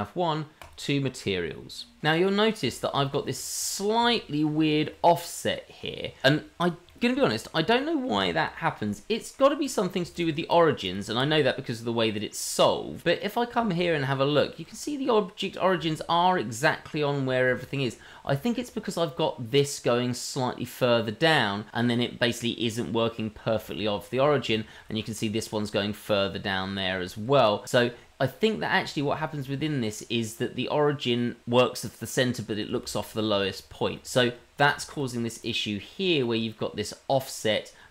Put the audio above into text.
1 to materials. Now you'll notice that I've got this slightly weird offset here, and I'm going to be honest, I don't know why that happens. It's got to be something to do with the origins, and I know that because of the way that it's solved. But if I come here and have a look, you can see the object origins are exactly on where everything is. I think it's because I've got this going slightly further down, and then it basically isn't working perfectly off the origin, and you can see this one's going further down there as well. So I think that actually what happens within this is that the origin works at the center, but it looks off the lowest point. So that's causing this issue here where you've got this offset